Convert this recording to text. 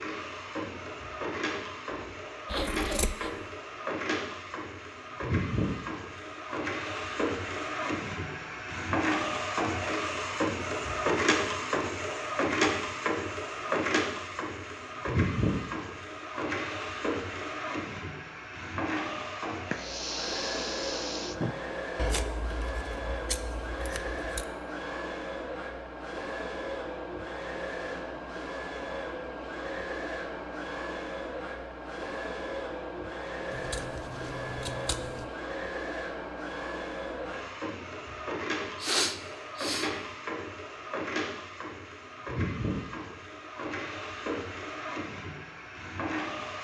(no speech)